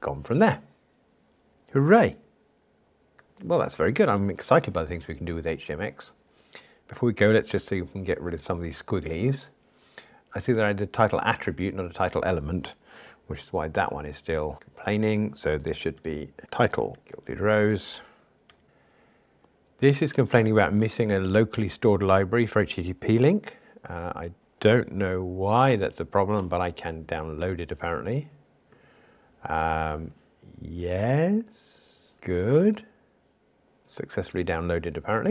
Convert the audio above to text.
gone from there. Hooray! Well, that's very good. I'm excited by the things we can do with HTMX. Before we go, let's just see if we can get rid of some of these squigglies. I see that I did a title attribute, not a title element, which is why that one is still complaining. So this should be title gilded rose. This is complaining about missing a locally stored library for HTTP link. I don't know why that's a problem, but I can download it apparently. Yes, good. Successfully downloaded apparently.